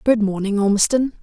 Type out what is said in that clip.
Good morning, Ormiston.